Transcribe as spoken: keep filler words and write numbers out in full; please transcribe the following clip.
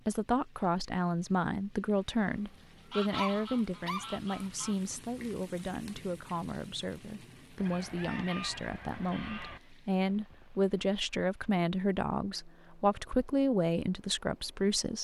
As the thought crossed Alan's mind, the girl turned, with an air of indifference that might have seemed slightly overdone to a calmer observer than was the young minister at that moment, and, with a gesture of command to her dogs, walked quickly away into the scrub spruces.